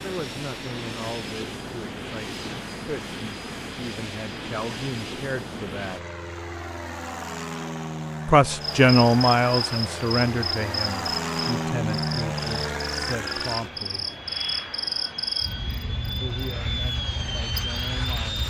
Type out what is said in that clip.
There was nothing in all this to excite suspicion. Even had Calhoun cared for that. Trust General Miles and surrender to him, Lieutenant Wilson said promptly. So we are next by General Miles.